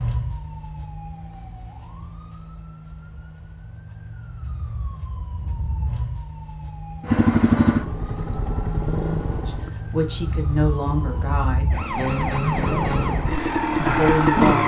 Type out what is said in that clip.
which he could no longer guide.